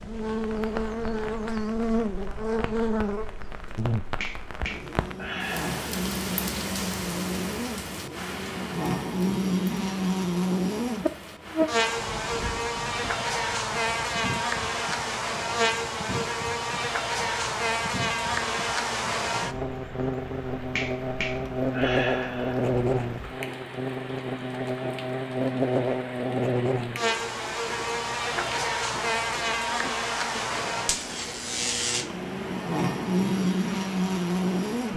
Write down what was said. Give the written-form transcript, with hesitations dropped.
(no speech)